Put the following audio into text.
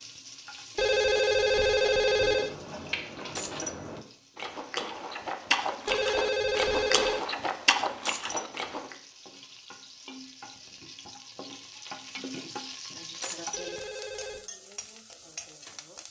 (no speech)